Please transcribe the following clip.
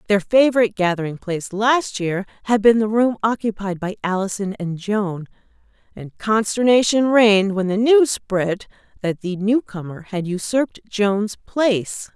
Their favorite gathering place last year had been the room occupied by Allison and Joan, and consternation reigned when the news spread that the newcomer had usurped Joan's place.